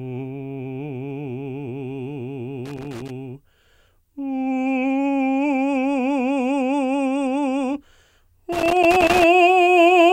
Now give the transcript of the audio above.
(no speech)